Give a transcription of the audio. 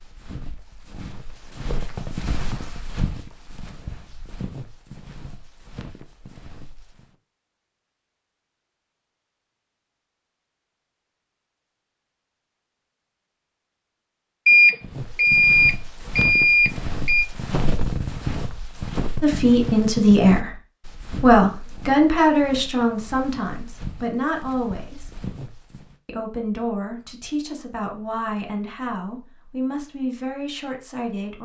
The feet into the air. Well, gunpowder is strong sometimes, but not always. The open door to teach us about why and how, we must be very short-sighted